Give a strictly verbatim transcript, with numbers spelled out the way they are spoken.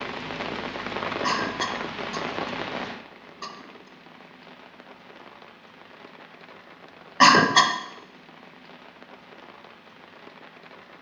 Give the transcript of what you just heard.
(no speech)